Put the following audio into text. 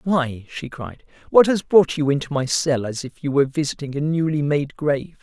"Why," she cried, "what has brought you into my cell as if you were visiting a newly made grave?